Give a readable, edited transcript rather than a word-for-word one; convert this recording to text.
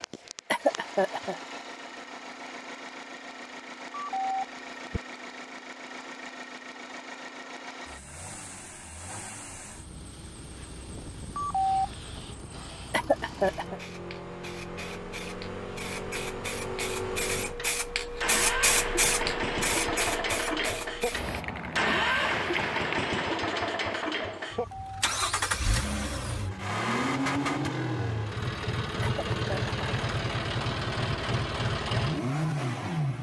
(no speech)